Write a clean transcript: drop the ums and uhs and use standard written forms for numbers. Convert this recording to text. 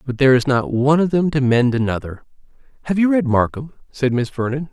but there is not one of them to mend another. Have you read Markham? Said Miss Vernon.